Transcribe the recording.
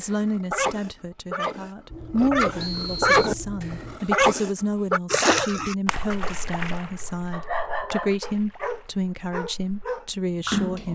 His loneliness stabbed her to her heart, more than in the loss of his son, and because there was no one else she had been impelled to stand by his side, to greet him, to encourage him, to reassure him.